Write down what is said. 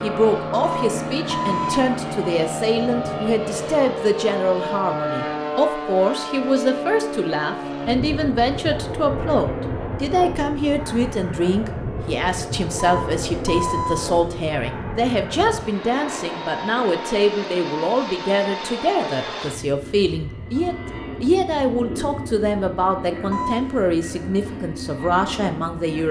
He broke off his speech and turned to the assailant who had disturbed the general harmony. Of course, he was the first to laugh and even ventured to applaud. "Did I come here to eat and drink?" he asked himself as he tasted the salt herring. "They have just been dancing, but now at table they will all be gathered together," was your feeling. Yet I will talk to them about the contemporary significance of Russia among the Europeans.